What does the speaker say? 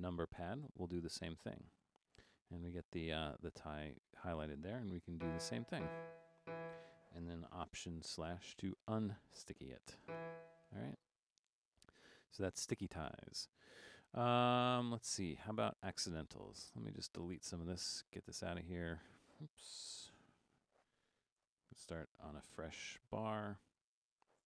number pad, we'll do the same thing. And we get the tie highlighted there, and we can do the same thing. And then Option / to unsticky it. All right. So that's sticky ties. Let's see. How about accidentals? Let me just delete some of this. Get this out of here. Oops. Let's start on a fresh bar.